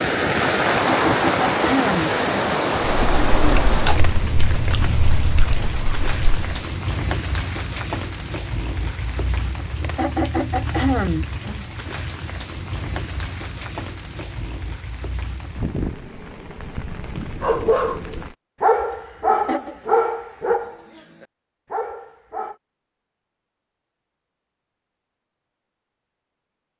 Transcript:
(no speech)